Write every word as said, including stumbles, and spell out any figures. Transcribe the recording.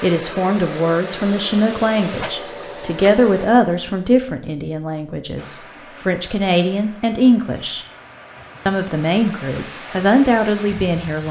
It is formed of words from the Chinook language, together with others from different Indian languages, French Canadian, and English. Some of the main groups have undoubtedly been here